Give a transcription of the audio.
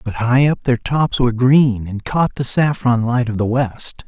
but high up their tops were green and caught the saffron light of the west.